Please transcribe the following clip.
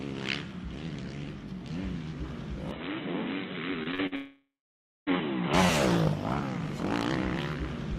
(no speech)